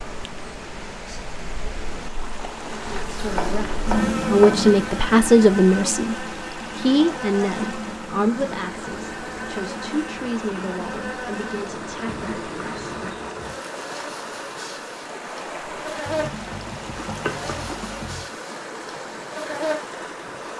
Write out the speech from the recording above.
on which to make the passage of the Mersey. He and Ned, armed with axes, chose 2 trees near the water and began to attack them at first.